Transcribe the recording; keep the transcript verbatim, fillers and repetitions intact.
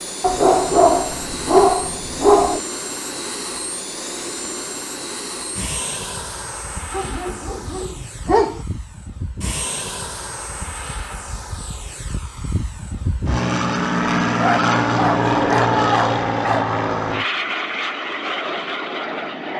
(no speech)